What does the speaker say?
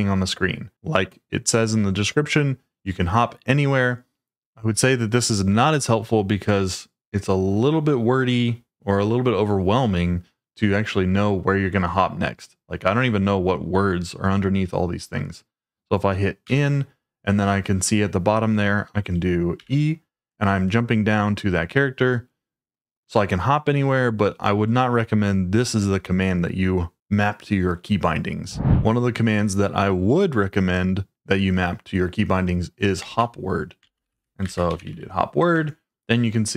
on the screen. Like it says in the description, you can hop anywhere. I would say that this is not as helpful because it's a little bit wordy or a little bit overwhelming to actually know where you're going to hop next. Like I don't even know what words are underneath all these things. So if I hit in and then I can see at the bottom there, I can do E and I'm jumping down to that character. So I can hop anywhere, but I would not recommend this is the command that you map to your key bindings. One of the commands that I would recommend that you map to your key bindings is hop word. And so if you did hop word, then you can see